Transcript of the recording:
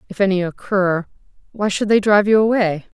If any occur, why should they drive you away?